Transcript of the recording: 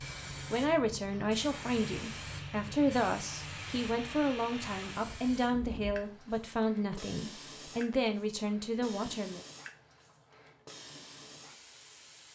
When I return I shall find you." After thus he went for a long time up and down the hill, but found nothing, and then returned to the water mill.